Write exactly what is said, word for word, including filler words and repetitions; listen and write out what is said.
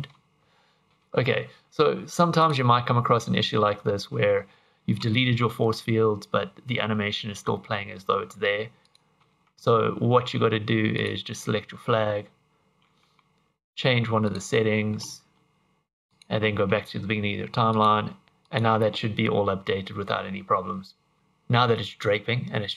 Okay, so sometimes you might come across an issue like this where you've deleted your force fields, but the animation is still playing as though it's there. So what you got to do is just select your flag, change one of the settings, and then go back to the beginning of your timeline. And now that should be all updated without any problems. Now that it's draping and it's